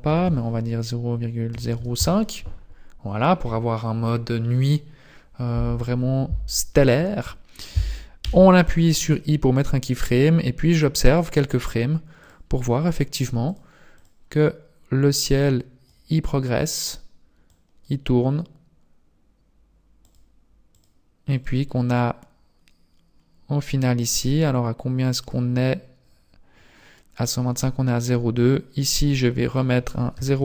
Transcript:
pas, mais on va dire 0,05. Voilà, pour avoir un mode nuit vraiment stellaire. On appuie sur I pour mettre un keyframe, et puis j'observe quelques frames pour voir effectivement que le ciel, il progresse, il tourne, et puis qu'on a au final ici, alors à combien est-ce qu'on est? À 125, on est à 0,2. Ici, je vais remettre un 0,5.